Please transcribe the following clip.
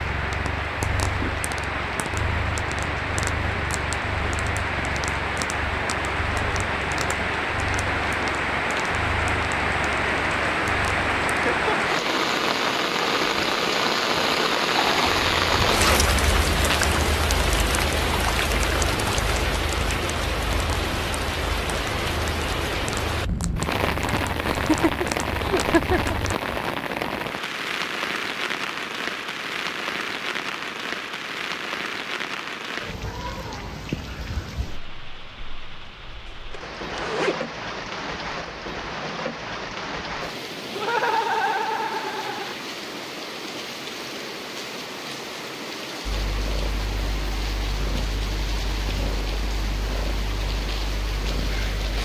(no speech)